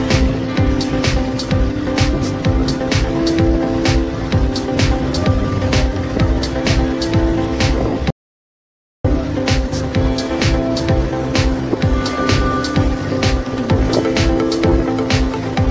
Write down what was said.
(no speech)